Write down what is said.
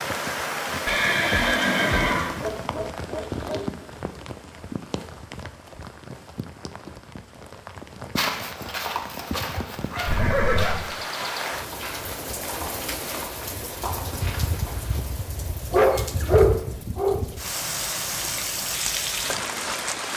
(no speech)